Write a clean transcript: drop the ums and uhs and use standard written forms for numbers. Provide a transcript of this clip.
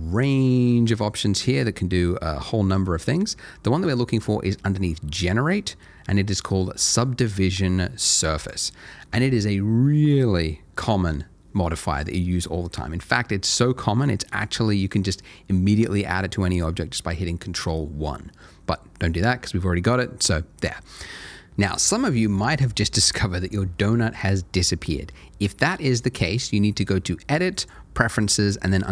range of options here that can do a whole number of things. The one that we're looking for is underneath generate, and it is called subdivision surface. And it is a really common modifier that you use all the time. In fact, it's so common, it's actually, you can just immediately add it to any object just by hitting Control-1. But don't do that because we've already got it, so there. Now, some of you might have just discovered that your donut has disappeared. If that is the case, you need to go to Edit, Preferences, and then